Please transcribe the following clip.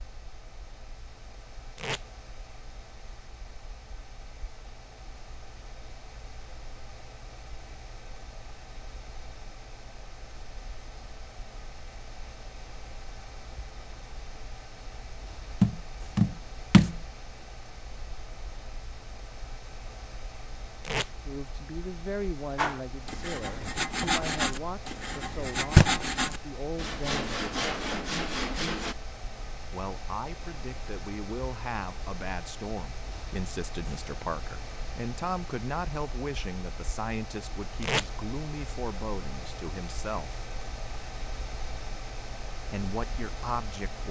Proved to be the very one-legged sailor whom I had watched for so long at the old dam. "Well, I predict that we will have a bad storm," insisted Mr. Parker, and Tom could not help wishing that the scientist would keep his gloomy forebodings to himself. "And what your object